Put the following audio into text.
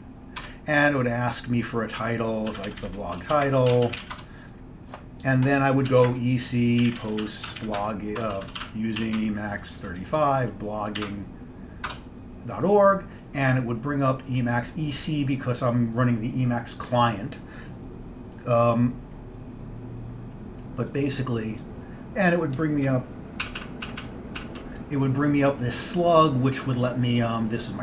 And it would ask me for a title, like the blog title. And then I would go EC posts blog using Emacs 35 blogging.org, and it would bring up Emacs EC because I'm running the Emacs client. But basically, and it would bring me up. It would bring me up this slug, which would let me. This is my